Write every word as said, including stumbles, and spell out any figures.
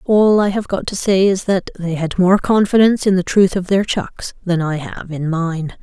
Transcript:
All I have got to say is that they had more confidence in the truth of their chucks than I have in mine.